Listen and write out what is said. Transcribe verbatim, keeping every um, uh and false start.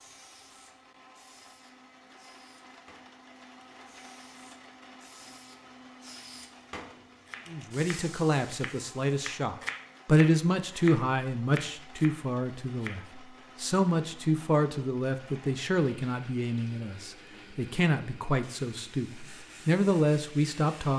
Ready to collapse at the slightest shock. But it is much too high and much too far to the left. So much too far to the left that they surely cannot be aiming at us. They cannot be quite so stupid. Nevertheless, we stop talking.